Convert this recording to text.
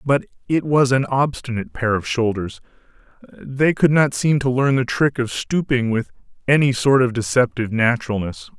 But it was an obstinate pair of shoulders. They could not seem to learn the trick of stooping with any sort of deceptive naturalness.